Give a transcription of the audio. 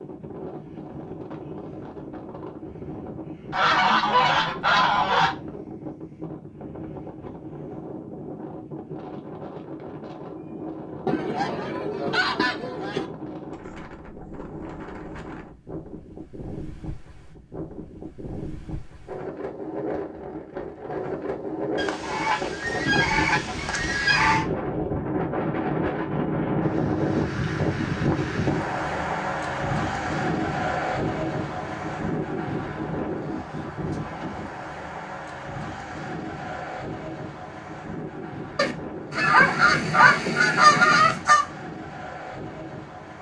(no speech)